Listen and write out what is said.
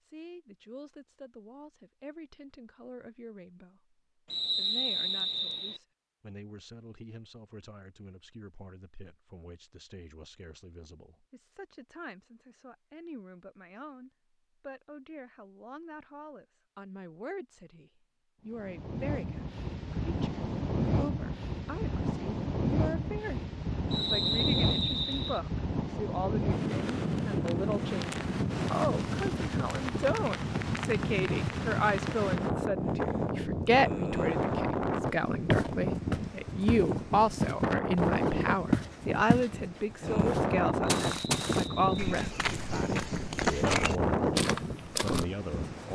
See, the jewels that stud the walls have every tint and color of your rainbow. And they are not so elusive. When they were settled, he himself retired to an obscure part of the pit from which the stage was scarcely visible. It's such a time since I saw any room but my own. But, oh dear, how long that hall is. On my word, said he, you are a very captivating creature. Moreover, I perceive you are a fairy. It's like reading an interesting book. See all the new things and the little changes. Oh, Cousin Helen, don't, said Katie, her eyes filling with sudden tears. You forget, retorted the king, scowling darkly, that you also are in my power. The eyelids had big silver scales on them, like all the rest of his body. On the other,